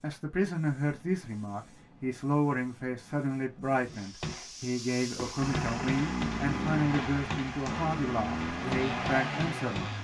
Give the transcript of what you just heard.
As the prisoner heard this remark, his lowering face suddenly brightened. He gave a comical wink and finally burst into a hearty laugh, laid back and so on.